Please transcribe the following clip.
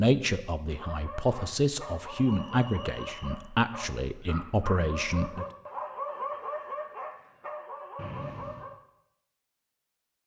nature of the hypothesis of human aggregation actually in operation